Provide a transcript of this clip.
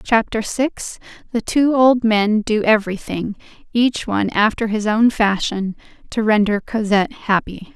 Chapter 6. The 2 old men do everything, each one after his own fashion, to render Cosette happy.